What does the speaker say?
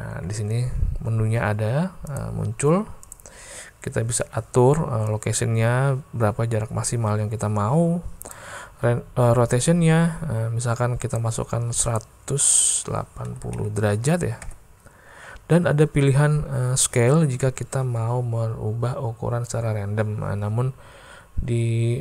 Nah, di sini menunya ada, muncul. Kita bisa atur locationnya, berapa jarak maksimal yang kita mau, rotationnya, misalkan kita masukkan 180 derajat ya. Dan ada pilihan scale jika kita mau merubah ukuran secara random, namun di